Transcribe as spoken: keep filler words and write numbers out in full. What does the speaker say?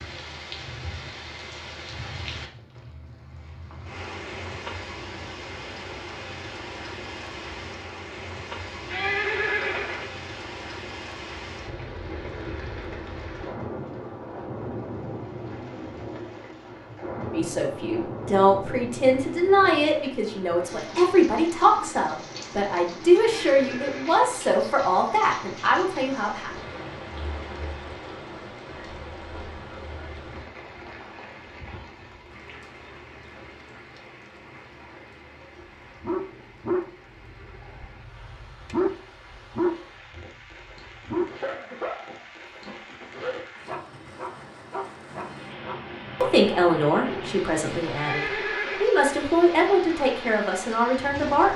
So few. Don't pretend to deny it because you know it's what everybody talks of. But I do assure you it was so for all that, and I will tell you how it happened. I think, Eleanor, she presently added, we must employ Edward to take care of us in our return to Barton.